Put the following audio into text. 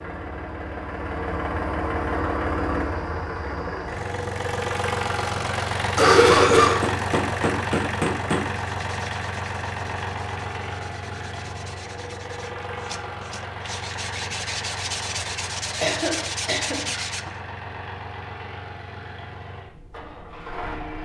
(no speech)